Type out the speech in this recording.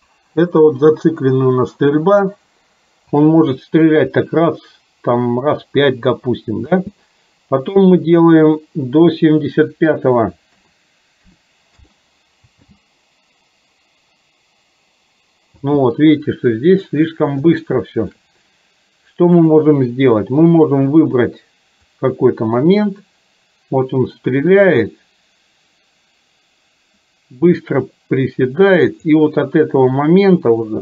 Это вот зацикленная у нас стрельба. Он может стрелять так раз 5, допустим, да? Потом мы делаем до 75-го. Ну вот, видите, что здесь слишком быстро все. Что мы можем сделать? Мы можем выбрать какой-то момент. Вот он стреляет. Быстро приседает. И вот от этого момента уже